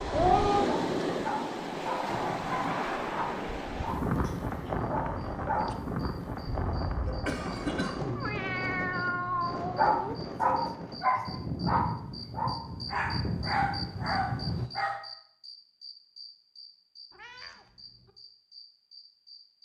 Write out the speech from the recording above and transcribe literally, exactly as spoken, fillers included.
(no speech)